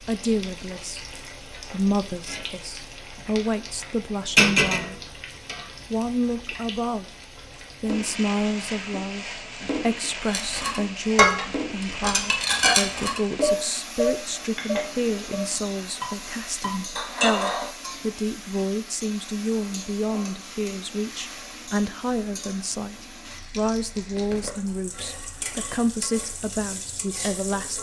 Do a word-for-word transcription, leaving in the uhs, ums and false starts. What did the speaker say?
A dearer-bliss, a mother's kiss, awaits the blushing bride. One look above, then smiles of love express her joy and pride. Break the thoughts of spirit-stricken fear in souls forecasting hell. The deep void seems to yawn beyond fear's reach, and higher than sight rise the walls and roofs that compass it about with everlasting